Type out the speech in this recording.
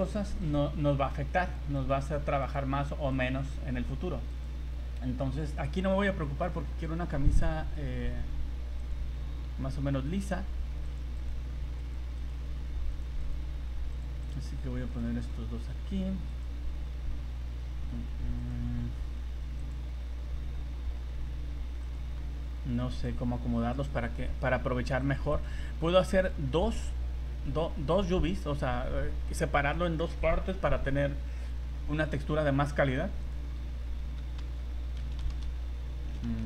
cosas nos va a afectar, nos va a hacer trabajar más o menos en el futuro. Entonces aquí no me voy a preocupar porque quiero una camisa más o menos lisa, así que voy a poner estos dos aquí. No sé cómo acomodarlos para aprovechar mejor. Puedo hacer dos UVs, o sea, separarlo en dos partes para tener una textura de más calidad.